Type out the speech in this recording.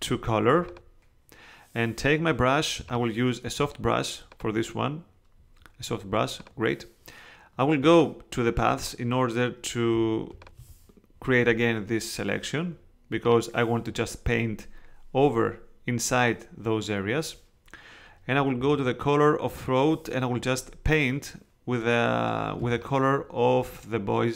to color and take my brush. I will use a soft brush for this one. A soft brush, great. I will go to the paths in order to create again this selection, because I want to just paint over inside those areas. And I will go to the color of throat and I will just paint with the color of the boy's